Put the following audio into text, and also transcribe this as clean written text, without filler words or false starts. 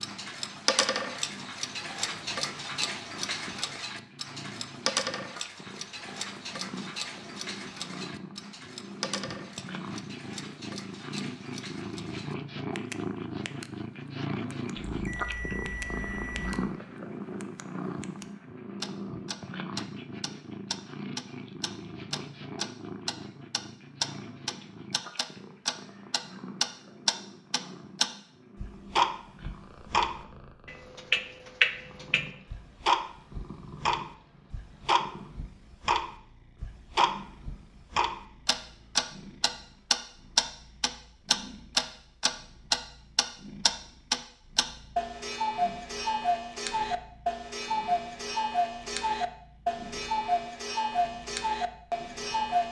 (no speech)